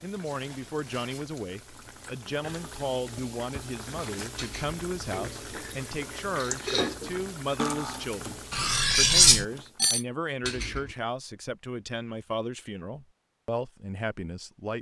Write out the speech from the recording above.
In the morning, before Johnny was awake, a gentleman called who wanted his mother to come to his house and take charge of his 2 motherless children. For 10 years, I never entered a church house except to attend my father's funeral. Wealth and happiness light